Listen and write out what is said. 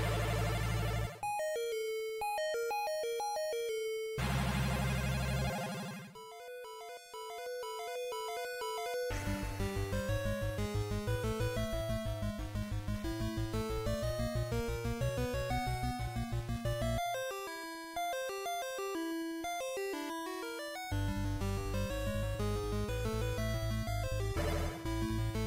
(no speech)